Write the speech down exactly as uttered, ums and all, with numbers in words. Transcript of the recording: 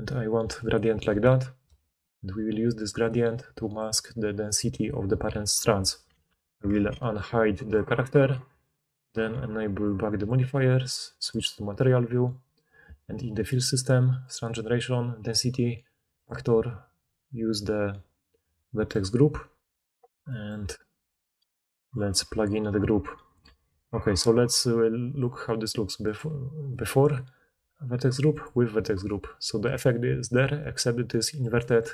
And I want gradient like that. And we will use this gradient to mask the density of the parent strands. I will unhide the character, then enable back the modifiers, switch to material view, and in the fill system, strand generation, density factor, use the vertex group, and let's plug in the group. Okay, so let's uh, look how this looks before, before vertex group with vertex group. So the effect is there, except it is inverted